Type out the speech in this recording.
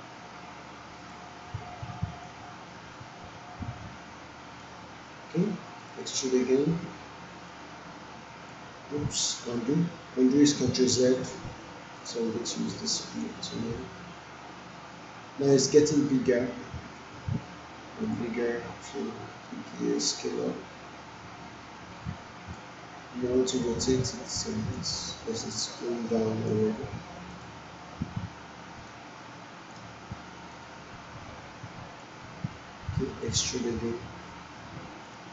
Okay, let's shoot again. Oops, undo. Undo is Ctrl Z. So let's use the speed. Now it's getting bigger and bigger. So quickly scale up. Now to rotate it, so it's because it's going down already. Okay, extrude again.